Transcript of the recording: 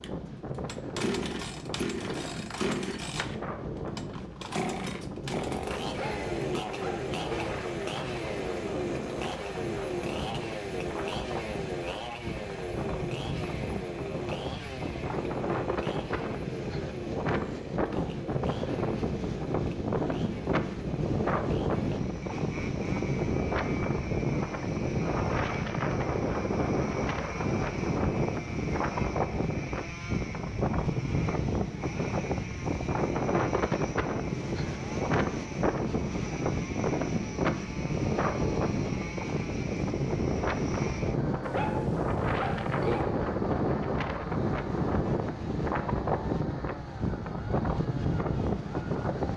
(no speech)